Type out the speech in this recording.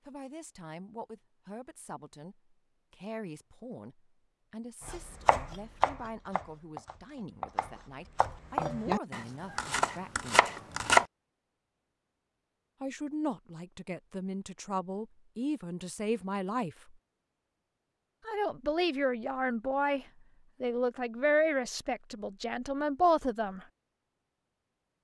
for by this time, what with Herbert Subaltern, Carey's pawn, and a sister left me by an uncle who was dining with us that night, I had more than enough to distract me. I should not like to get them into trouble, even to save my life. I don't believe your yarn, boy. They look like very respectable gentlemen, both of them.